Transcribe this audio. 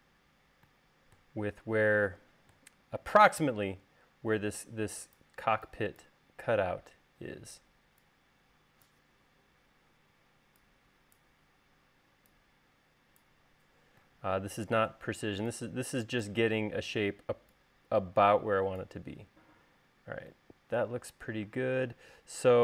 with where approximately where this cockpit cutout is. This is not precision. This is just getting a shape about where I want it to be. All right, that looks pretty good. So